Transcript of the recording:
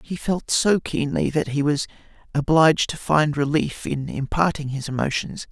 He felt so keenly that he was obliged to find relief in imparting his emotions.